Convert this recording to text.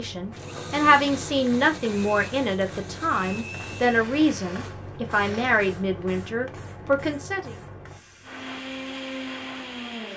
and having seen nothing more in it at the time than a reason, if I married Midwinter, for consenting.